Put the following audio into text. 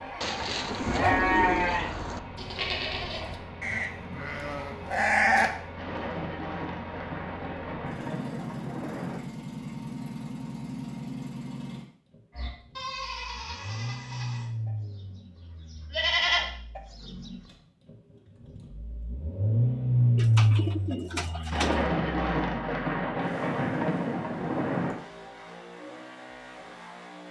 (no speech)